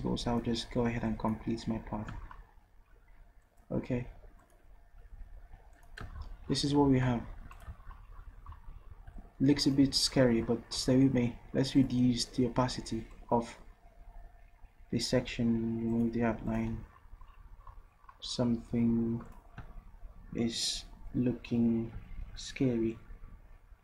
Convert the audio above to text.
So I'll just go ahead and complete my path. Okay, this is what we have. Looks a bit scary, but stay with me. Let's reduce the opacity of this section, remove the outline. Something is looking scary.